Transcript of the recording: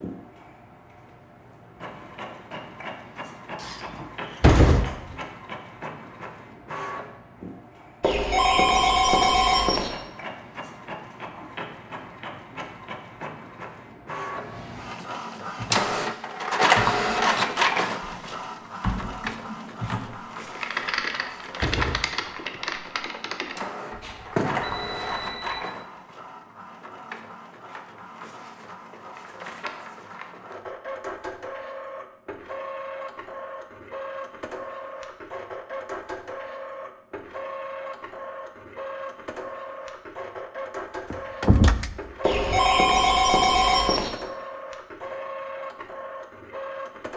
(no speech)